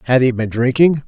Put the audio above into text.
Had he been drinking?